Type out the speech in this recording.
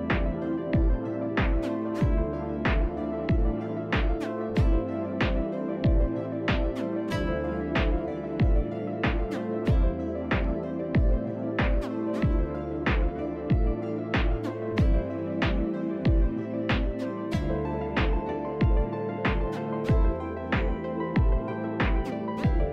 (no speech)